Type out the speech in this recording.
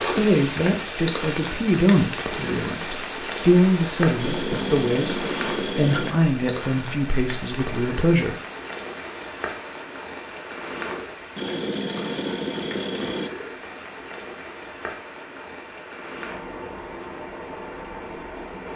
Say, that fits like a T, don't it? He remarked, feeling the sediment at the waist and eyeing it from a few paces with real pleasure.